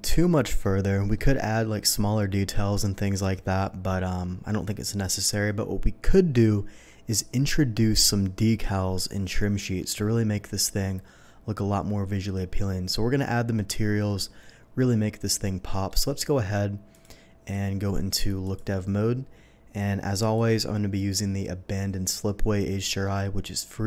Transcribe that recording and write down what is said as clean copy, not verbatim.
too much further. We could add like smaller details and things like that, but I don't think it's necessary. But what we could do is introduce some decals and trim sheets to really make this thing look a lot more visually appealing. So we're going to add the materials, really make this thing pop. So let's go ahead and go into look dev mode. And as always, I'm going to be using the abandoned slipway HDRI, which is free.